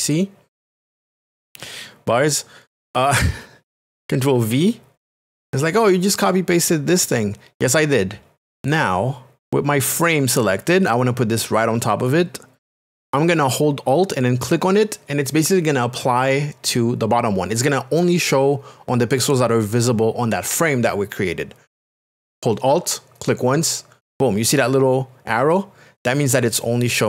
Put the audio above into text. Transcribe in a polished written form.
See? Bars. Control V. It's like, oh, you just copy pasted this thing. Yes, I did. Now, with my frame selected, I want to put this right on top of it. I'm going to hold Alt and then click on it. And it's basically going to apply to the bottom one. It's going to only show on the pixels that are visible on that frame that we created. Hold Alt, click once. Boom. You see that little arrow? That means that it's only showing